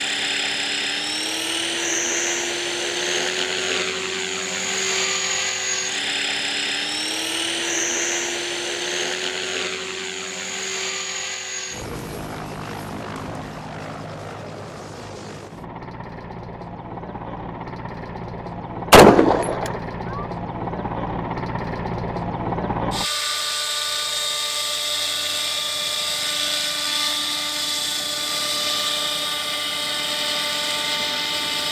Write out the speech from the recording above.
(no speech)